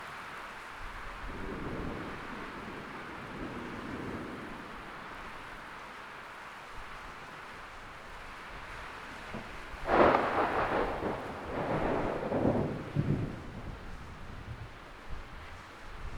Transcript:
(no speech)